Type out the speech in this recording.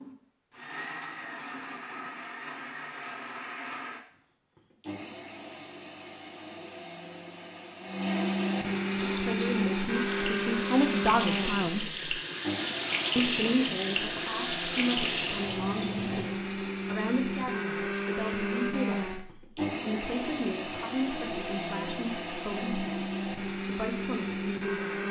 Triggered listening speaking. Oh my god, the sounds. Insane area class too much on long distances. Around the scavenger, the bell rings my bell. In the place of news, copying expresses and flashing open. The bicycle next to me